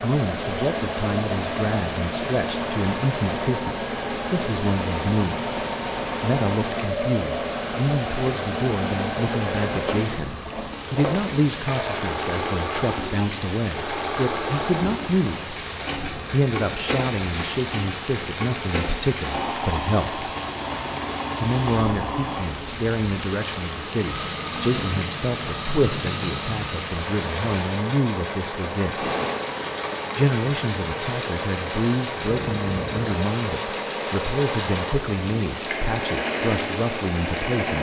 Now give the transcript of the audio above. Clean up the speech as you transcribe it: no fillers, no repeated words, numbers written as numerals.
Moon subjected time that is dragged and stretched to an infinite distance. This was one of those moons. Meta looked confused, leaning towards the board and looking back at Jason. He did not lose consciousness as the truck bounced away, yet he could not move. He ended up shouting and shaking his fist at nothing in particular, but it helped. The men were on their feet now, staring in the direction of the city. Jason had felt the twist as the attack had been driven home and knew that this was it. Generations of attackers had bruised, broken, and undermined it. Repairs had been quickly made, patches thrust roughly into place, and